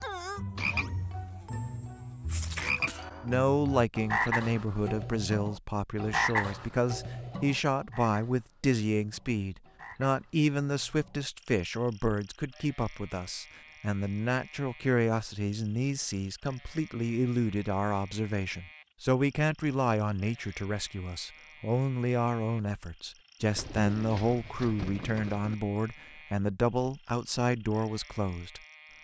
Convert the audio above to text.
No liking for the neighborhood of Brazil's populous shores, because he shot by with dizzying speed. Not even the swiftest fish or birds could keep up with us, and the natural curiosities in these seas completely eluded our observation. So we can't rely on nature to rescue us, only our own efforts. Just then the whole crew returned on board, and the double outside door was closed.